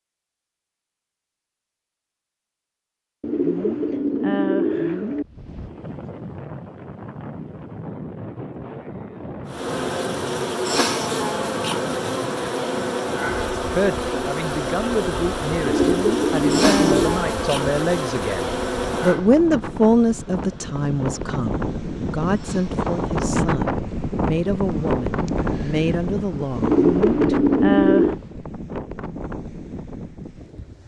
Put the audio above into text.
Ach, Good. Having begun with the group nearest him, and in the night on their legs again. But when the fullness of the time was come, God sent forth his Son, made of a woman, made under the law,